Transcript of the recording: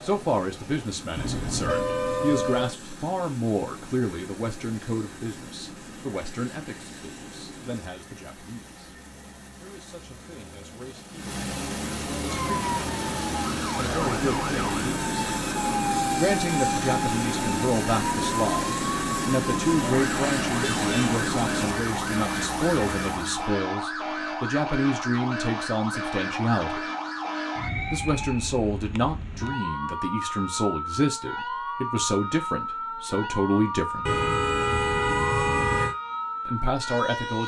So far as the businessman is concerned, he has grasped far more clearly the Western code of business, the Western ethics of business, than has the Japanese. There is such a thing as race equality, a very good thing it is. Granting that the Japanese can hurl back the Slav, and that the two great branches of the Anglo-Saxon race do not despoil them of these spoils, the Japanese dream takes on substantiality. This Western soul did not dream that the Eastern soul existed. It was so different, so totally different. And past our ethical